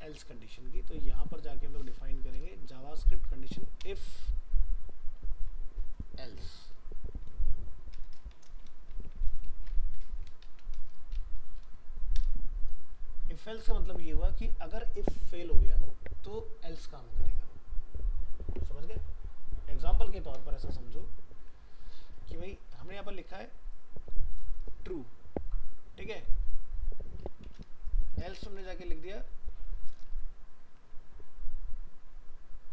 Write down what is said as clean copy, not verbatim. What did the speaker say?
Else condition की। तो यहाँ पर जाके हम लोग डिफाइन करेंगे JavaScript condition if else. If else का मतलब ये हुआ कि अगर इफ फेल हो गया तो एल्स काम करेगा। समझ गए? एग्जाम्पल के तौर पर ऐसा समझो कि भाई हमने यहाँ पर लिखा है ट्रू, ठीक है, एल्स हमने जाके लिख दिया